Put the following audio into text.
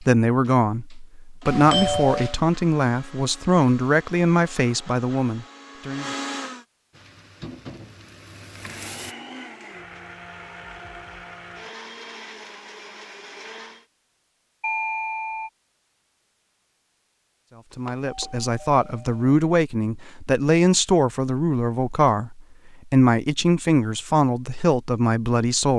Then they were gone, but not before a taunting laugh was thrown directly in my face by the woman. To my lips as I thought of the rude awakening that lay in store for the ruler of Okar, and my itching fingers fondled the hilt of my bloody sword.